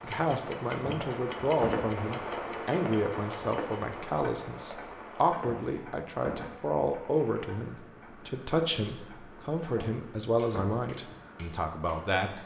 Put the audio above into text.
cast of my mental withdrawal from him, angry at myself for my callousness. Awkwardly, I tried to crawl over to him, to touch him, comfort him as well as I might. And talk about that?